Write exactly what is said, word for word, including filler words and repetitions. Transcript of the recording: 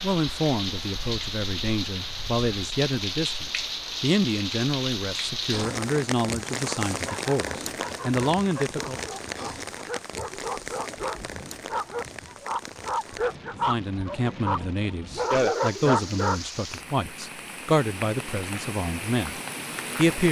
Well informed of the approach of every danger, while it is yet at a distance, the Indian generally rests secure under his knowledge of the signs of the forest, and the long and difficult find an encampment of the natives, like those of the more instructed whites, guarded by the presence of armed men. He appears